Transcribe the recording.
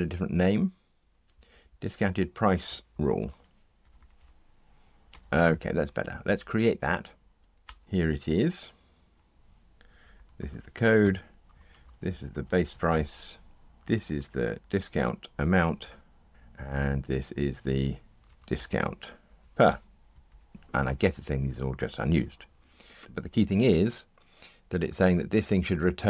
a different name. Discounted price rule. Okay, that's better. Let's create that. Here it is. This is the code. This is the base price. This is the discount amount. And this is the discount per. And I guess it's saying these are all just unused. But the key thing is that it's saying that this thing should return